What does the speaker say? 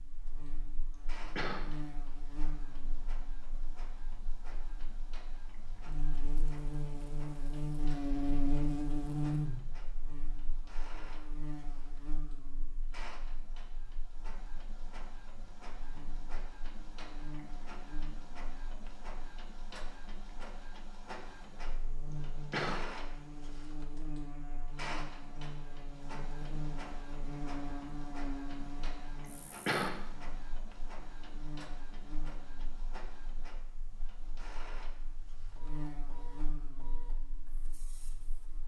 (no speech)